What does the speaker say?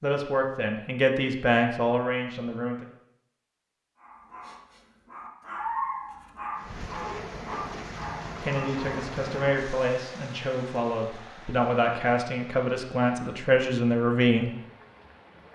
Let us work then, and get these bags all arranged on the room. Kennedy took his customary place, and Cho followed, but not without casting a covetous glance at the treasures in the ravine.